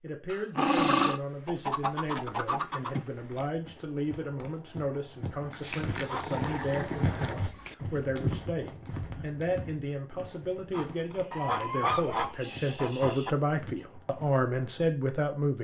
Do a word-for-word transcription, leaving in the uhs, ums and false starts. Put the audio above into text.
It appeared that they had been on a visit in the neighborhood and had been obliged to leave at a moment's notice in consequence of a sudden death in the house where they were staying, and that in the impossibility of getting a fly, their host had sent them over to Byfield, arm, and said without moving,